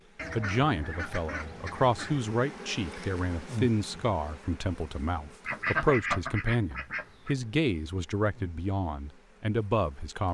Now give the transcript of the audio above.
A giant of a fellow, across whose right cheek there ran a thin scar from temple to mouth, approached his companion. His gaze was directed beyond and above his comrade.